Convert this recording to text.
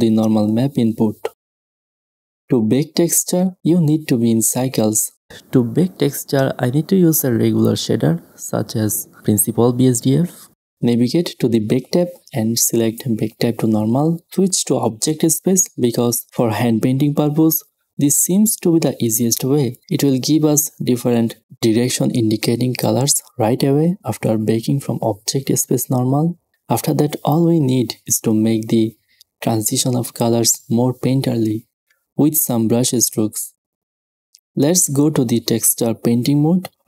the normal map input. To bake texture, you need to be in cycles. To bake texture, I need to use a regular shader such as Principled BSDF. Navigate to the Bake tab and select Bake type to normal. Switch to Object Space because for hand painting purpose, this seems to be the easiest way. It will give us different direction indicating colors right away after baking from Object Space normal. After that, all we need is to make the transition of colors more painterly with some brush strokes. Let's go to the texture painting mode